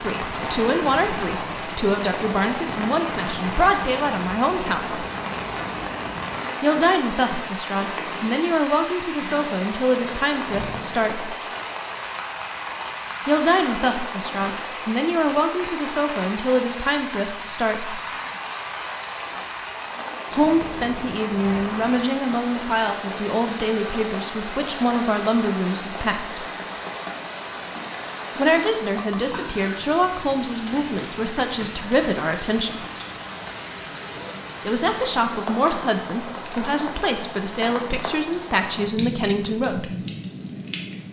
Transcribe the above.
3. 2 and 1 are 3. 2 of Dr. Barnacute's and 1 smashed in broad daylight on my hometown. You'll dine with us, Lestrade, and then you are welcome to the sofa until it is time for us to start. You'll dine with us, Lestrade, and then you are welcome to the sofa until it is time for us to start. Holmes spent the evening in rummaging among the files of the old daily papers with which one of our lumber rooms was packed. When our visitor had disappeared, Sherlock Holmes's movements were such as to rivet our attention. It was at the shop of Morse Hudson, who has a place for the sale of pictures and statues in the Kennington Road.